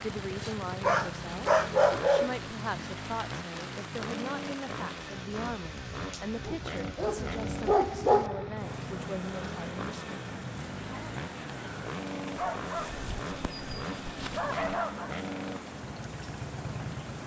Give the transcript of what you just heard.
Did the reason lie in herself? She might perhaps have thought so, if there had not been the fact of the armor, and the picture to suggest some external event which was an entire mystery.